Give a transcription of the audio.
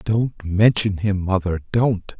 Don't mention him, Mother, don't.